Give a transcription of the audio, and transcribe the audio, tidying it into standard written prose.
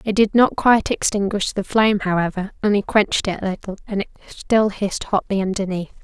It did not quite extinguish the flame, however, only quenched it a little, and it still hissed hotly underneath.